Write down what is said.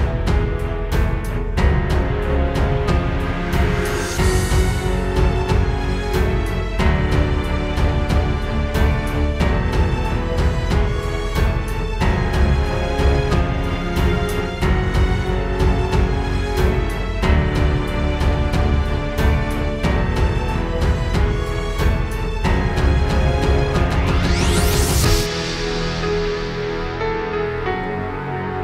(no speech)